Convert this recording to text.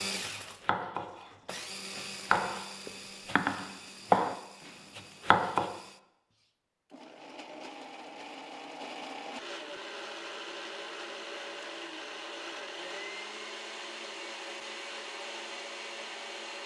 (no speech)